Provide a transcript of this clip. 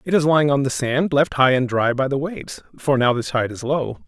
It is lying on the sand, left high and dry by the waves, for now the tide is low.